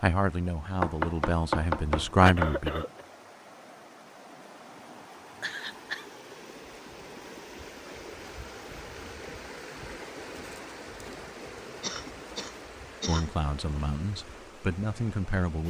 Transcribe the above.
I hardly know how the little bells I have been describing would be. Storm clouds on the mountains, but nothing comparable with